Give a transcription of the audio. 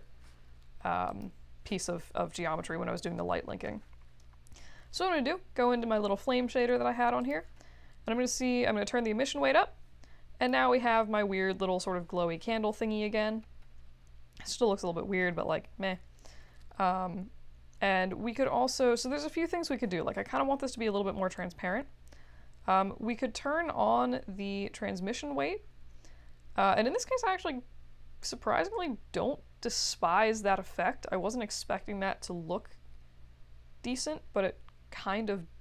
piece of geometry when I was doing the light linking. So what I'm going to do, go into my little flame shader that I had on here, and I'm going to turn the emission weight up, and now we have my weird little sort of glowy candle thingy again. It still looks a little bit weird, but like, meh. And we could also, so there's a few things we could do. Like, I kind of want this to be a little bit more transparent. We could turn on the transmission weight, and in this case I actually surprisingly don't despise that effect. I wasn't expecting that to look decent, but it kind of